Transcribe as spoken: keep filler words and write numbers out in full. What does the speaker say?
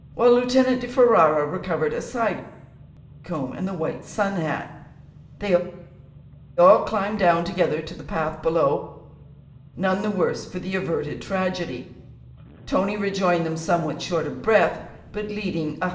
while Lieutenant de Ferrara recovered a side comb and the white sun hat. They all climbed down together to the path below, none the worse for the averted tragedy. Tony rejoined them somewhat short of breath, but leading a